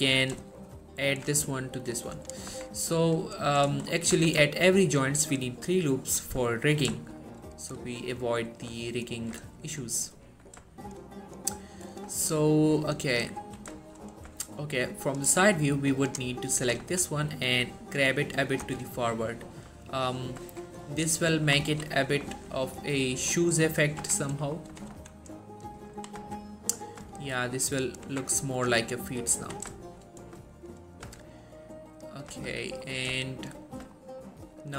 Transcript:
can add this one to this one. So actually at every joints we need 3 loops for rigging, so we avoid the rigging issues. So okay, from the side view we would need to select this one and grab it a bit to the forward. This will make it a bit of a shoes effect somehow. Yeah, this will looks more like a feet now. Okay, and